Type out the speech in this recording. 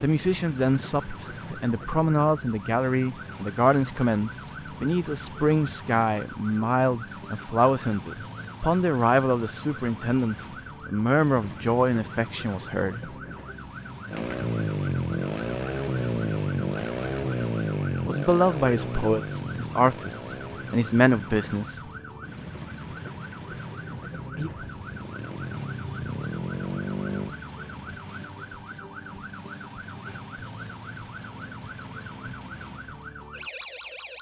The musicians then supped, and the promenades and the gallery and the gardens commenced, beneath a spring sky, mild and flower-scented. Upon the arrival of the superintendent, a murmur of joy and affection was heard. He was beloved by his poets, his artists, and his men of business.